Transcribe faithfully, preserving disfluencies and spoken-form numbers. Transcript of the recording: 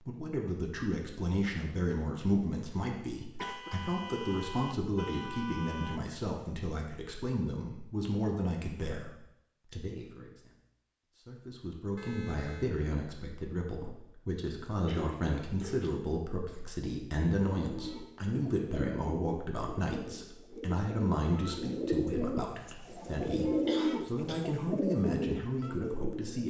But whatever the true explanation of Barrymore's movements might be, I felt that the responsibility of keeping them to myself until I could explain them was more than I could bear. Today, for example, the surface was broken by a very unexpected ripple, which has caused our friend considerable perplexity and annoyance. I knew that Barrymore walked about nights, and I had a mind to speak to him about it, said he, so that I can hardly imagine how he could have hoped to see